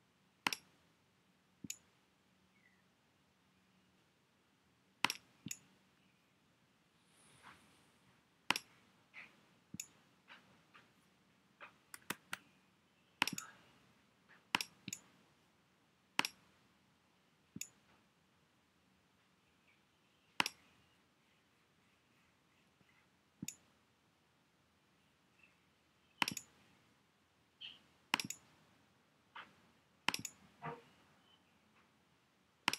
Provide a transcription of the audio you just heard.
(no speech)